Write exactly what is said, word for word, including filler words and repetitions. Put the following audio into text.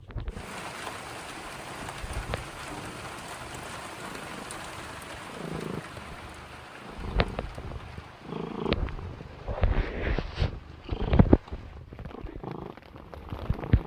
(no speech)